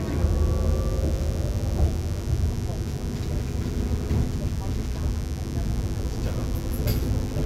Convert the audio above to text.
(no speech)